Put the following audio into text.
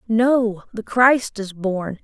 No, the Christ is born.